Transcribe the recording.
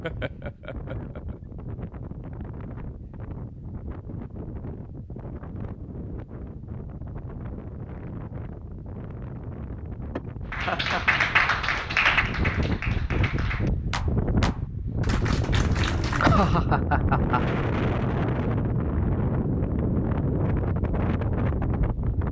(no speech)